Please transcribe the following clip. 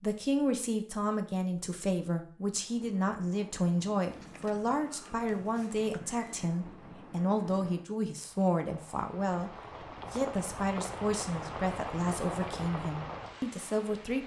The king received Tom again into favor, which he did not live to enjoy, for a large spider one day attacked him, and although he drew his sword and fought well, yet the spider's poisonous breath at last overcame him. The silver 3